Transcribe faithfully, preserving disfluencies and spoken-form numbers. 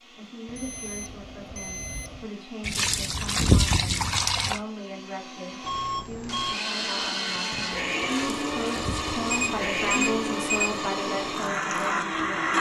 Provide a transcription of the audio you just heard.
and he knew the tears were for him, for the changes would come upon him, lonely and wretched, doomed to hunger on the mountain, torn by the brambles and soiled by the red current of